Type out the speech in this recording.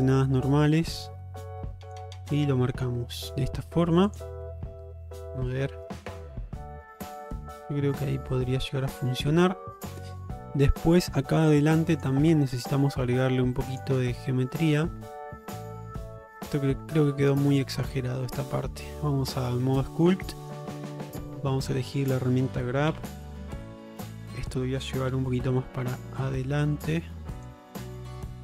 coordenadas normales y lo marcamos de esta forma. A ver, yo creo que ahí podría llegar a funcionar. Después acá adelante también necesitamos agregarle un poquito de geometría. Esto creo que quedó muy exagerado esta parte. Vamos al modo Sculpt, vamos a elegir la herramienta Grab. Esto lo voy a llevar un poquito más para adelante.